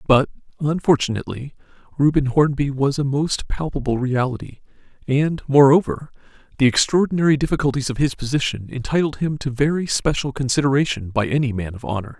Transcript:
But, unfortunately, Reuben Hornby was a most palpable reality, and, moreover, the extraordinary difficulties of his position entitled him to very special consideration by any man of honor.